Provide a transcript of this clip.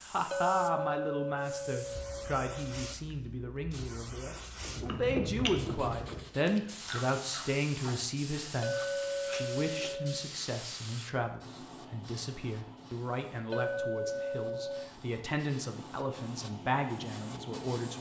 "Ha ha, my little master!" cried he who seemed to be the ringleader of the rest. "Who bade you inquire?" Then, without staying to receive his thanks, she wished him success in his travels, and disappeared. Right and left towards the hills, the attendants of the elephants and baggage animals were ordered to